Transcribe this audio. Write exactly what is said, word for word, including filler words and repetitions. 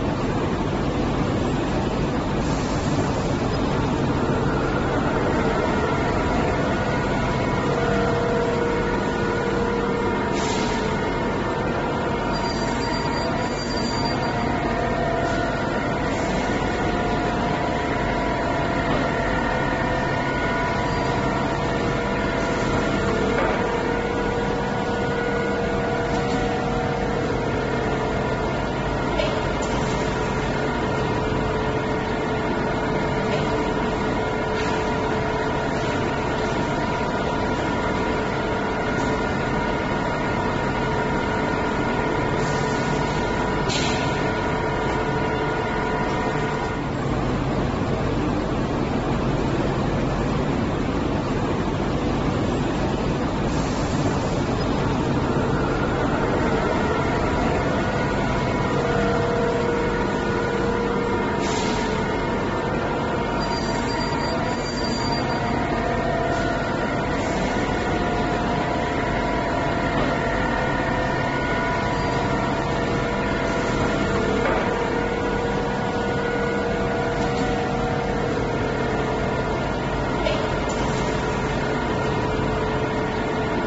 (no speech)